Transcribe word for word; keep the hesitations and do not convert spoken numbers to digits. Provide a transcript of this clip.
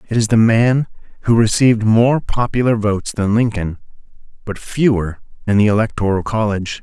It is the man who received more popular votes than Lincoln, but fewer in the Electoral College.